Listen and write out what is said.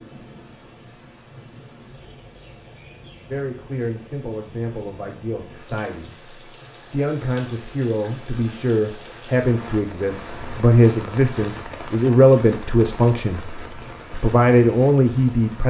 Very clear and simple example of ideal society. The unconscious hero, to be sure, happens to exist, but his existence is irrelevant to his function, provided only he be present